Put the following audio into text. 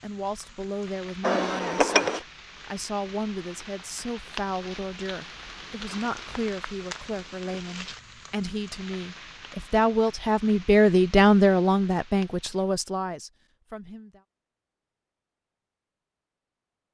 and whilst below there with my eye I searched, I saw one with his head so foul with ordure, it was not clear if he were clerk or layman. And he to me, If thou wilt have me bear thee down there along that bank which lowest lies, from him thou